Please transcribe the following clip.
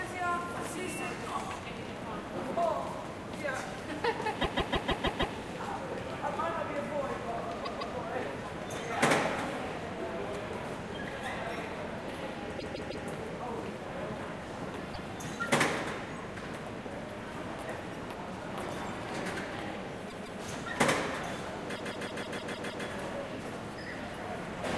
(no speech)